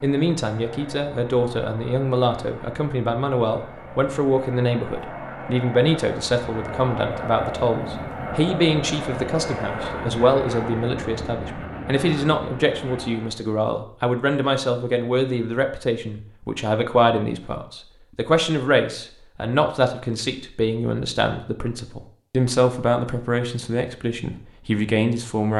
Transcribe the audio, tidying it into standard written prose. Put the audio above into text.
In the meantime, Yaquita, her daughter, and the young mulatto, accompanied by Manuel, went for a walk in the neighbourhood, leaving Benito to settle with the commandant about the tolls, he being chief of the custom house, as well as of the military establishment. And if it is not objectionable to you, Mr. Garral, I would render myself again worthy of the reputation which I have acquired in these parts, the question of race, and not that of conceit, being, you understand, the principal. Himself about the preparations for the expedition, he regained his former